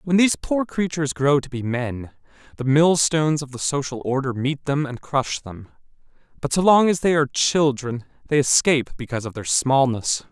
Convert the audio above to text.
When these poor creatures grow to be men, the millstones of the social order meet them and crush them. But so long as they are children, they escape because of their smallness.